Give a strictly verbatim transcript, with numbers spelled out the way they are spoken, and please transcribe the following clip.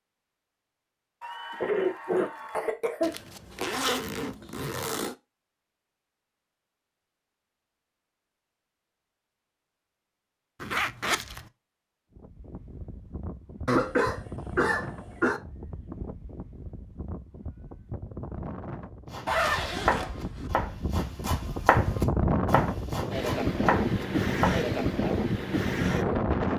(no speech)